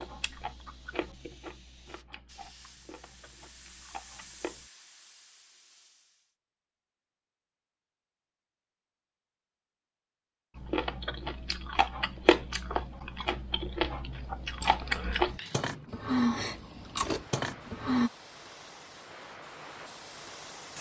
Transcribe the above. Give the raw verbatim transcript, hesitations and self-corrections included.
(no speech)